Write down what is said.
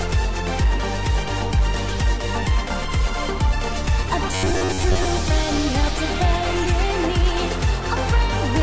(no speech)